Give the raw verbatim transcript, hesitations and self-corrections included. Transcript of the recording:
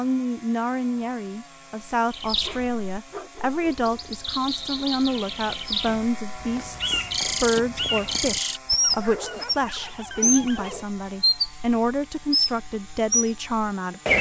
Among the Ngarrindjeri of South Australia, every adult is constantly on the lookout for bones of beasts, birds, or fish of which the flesh has been eaten by somebody, in order to construct a deadly charm out of them.